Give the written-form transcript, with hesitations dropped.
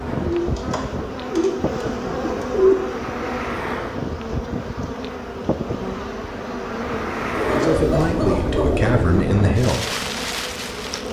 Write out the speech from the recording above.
As if it might lead to a cavern in the hill.